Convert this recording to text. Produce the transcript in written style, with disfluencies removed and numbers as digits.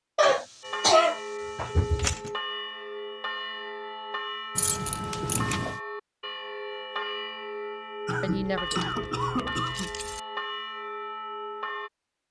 And you never do.